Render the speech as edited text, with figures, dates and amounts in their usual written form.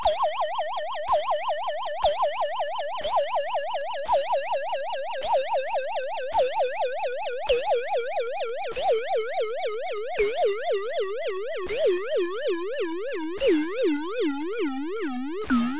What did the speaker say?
(no speech)